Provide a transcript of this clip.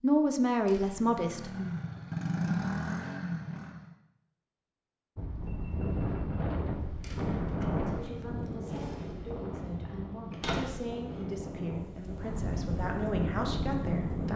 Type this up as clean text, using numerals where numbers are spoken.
Nor was Mary less modest. Fusing and disappearing, and the princess, without knowing how she got there,